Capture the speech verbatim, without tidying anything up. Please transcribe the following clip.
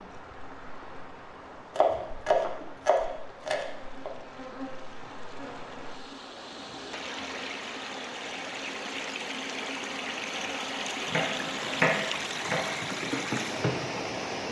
(no speech)